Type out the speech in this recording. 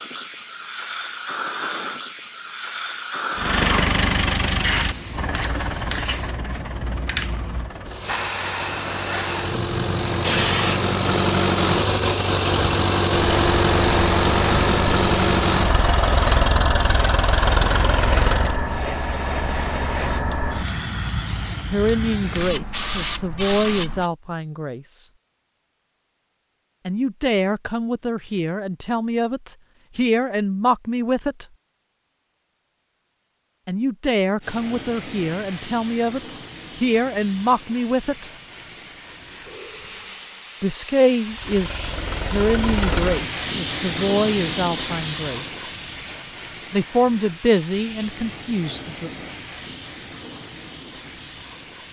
Pyrenean Grace, as Savoy is Alpine Grace. And you dare come with her here and tell me of it? Here and mock me with it? And you dare come with her here and tell me of it? Here and mock me with it? Biscay is Pyrenean Grace, as Savoy is Alpine Grace. They formed a busy and confused group.